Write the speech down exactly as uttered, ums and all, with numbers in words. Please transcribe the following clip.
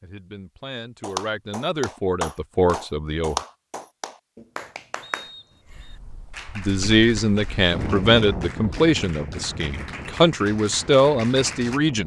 It had been planned to erect another fort at the forks of the Ohio. Disease in the camp prevented the completion of the scheme. The country was still a misty region.